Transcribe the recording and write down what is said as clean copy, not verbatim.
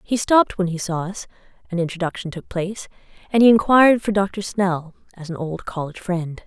He stopped when he saw us, an introduction took place, and he inquired for Dr. Snell as an old college friend.